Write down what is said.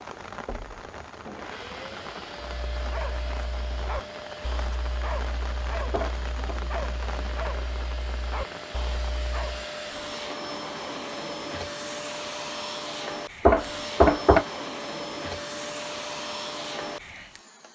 (no speech)